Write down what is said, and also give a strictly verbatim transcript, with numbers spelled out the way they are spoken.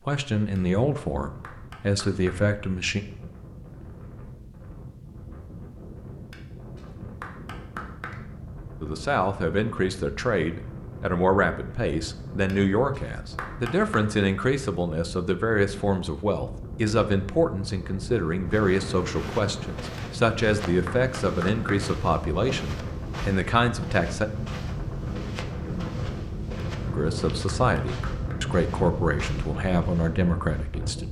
Question in the old form as to the effect of machine. The South have increased their trade at a more rapid pace than New York has. The difference in increasableness of the various forms of wealth is of importance in considering various social questions, such as the effects of an increase of population and the kinds of taxation of society which great corporations will have on our democratic institutions.